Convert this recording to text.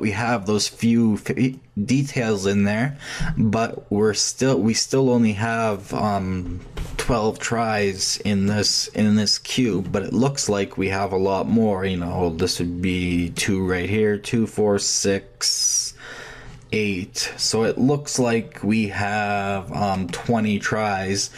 we have those few details in there, but we still only have 12 tries in this cube, but it looks like we have a lot more. You know, this would be 2 right here, 2, 4, 6, 8. So it looks like we have 20 tries,